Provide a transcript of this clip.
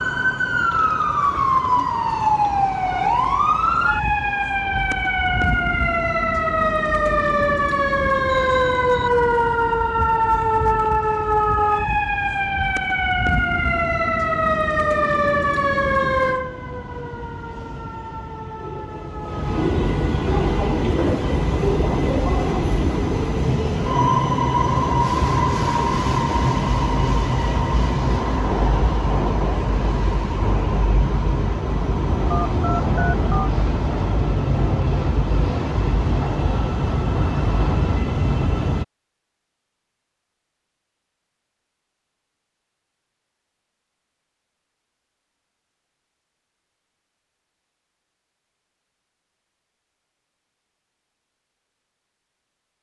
(no speech)